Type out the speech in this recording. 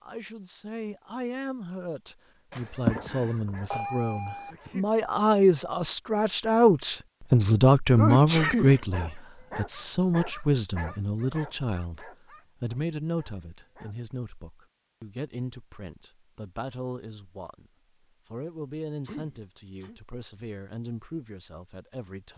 "I should say I am hurt," replied Solomon with a groan. "My eyes are scratched out." And the doctor marveled greatly at so much wisdom in a little child, and made a note of it in his notebook. "To get into print, the battle is won, for it will be an incentive to you to persevere and improve yourself at every turn.